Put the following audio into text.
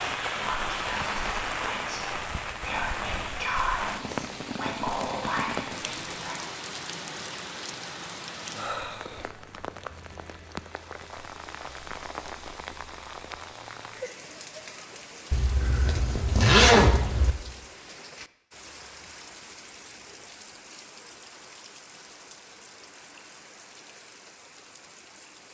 There are many times when all I can think about